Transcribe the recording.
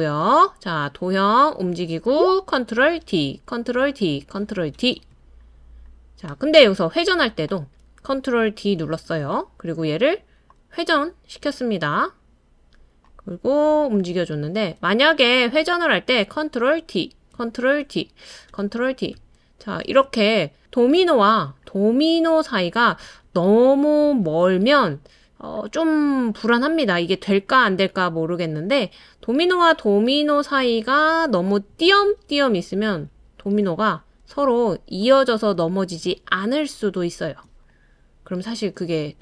자, 도형 움직이고 컨트롤 D, 컨트롤 D, 컨트롤 D. 자, 근데 여기서 회전할 때도 컨트롤 D 눌렀어요. 그리고 얘를 회전시켰습니다. 그리고 움직여줬는데 만약에 회전을 할 때 컨트롤 D, 컨트롤 D, 컨트롤 D. 자, 이렇게 도미노와 도미노 사이가 너무 멀면 좀 불안합니다. 이게 될까 안 될까 모르겠는데 도미노와 도미노 사이가 너무 띄엄띄엄 있으면 도미노가 서로 이어져서 넘어지지 않을 수도 있어요. 그럼 사실 그게